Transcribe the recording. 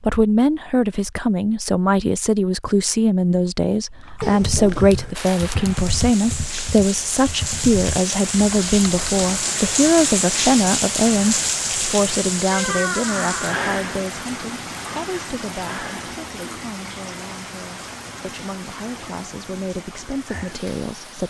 But when men heard of his coming, so mighty a city was Clusium in those days, and so great the fame of King Porsenus, there was such fear as had never been before. The heroes of Athena of Aean, before sitting down to their dinner after a hard day's hunting, always took a bath and carefully combed their long hair, which among the higher classes were made of expensive materials, such